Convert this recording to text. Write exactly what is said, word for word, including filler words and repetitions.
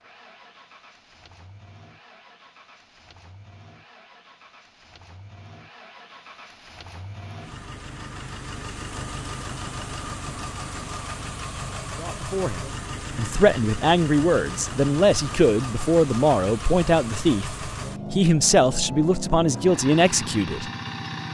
Before him, and threatened with angry words that unless he could, before the morrow, point out the thief, he himself should be looked upon as guilty and executed.